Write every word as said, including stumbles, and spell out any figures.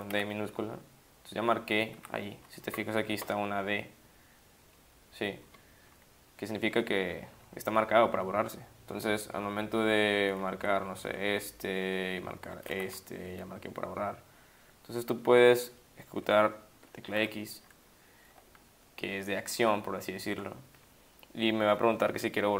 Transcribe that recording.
D minúscula. Entonces ya marqué ahí, si te fijas aquí está una D, sí, que significa que está marcado para borrarse. Entonces al momento de marcar, no sé, este, y marcar este, ya marqué para borrar. Entonces tú puedes ejecutar tecla X, que es de acción, por así decirlo, y me va a preguntar que si quiero borrar